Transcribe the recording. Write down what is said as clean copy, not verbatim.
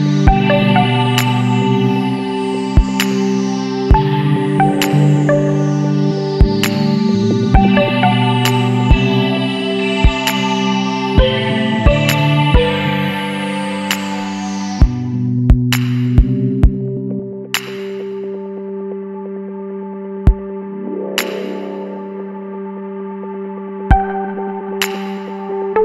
(no speech)